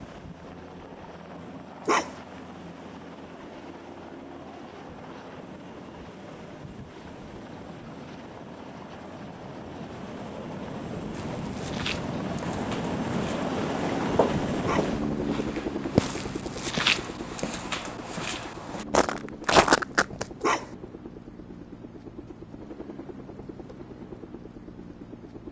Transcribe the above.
(no speech)